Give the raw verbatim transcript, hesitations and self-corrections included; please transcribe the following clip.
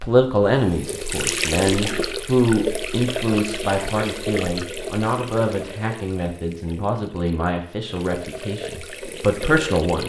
Political enemies, of course, men who, influenced by party feeling, are not above attacking methods and possibly my official reputation, but personal ones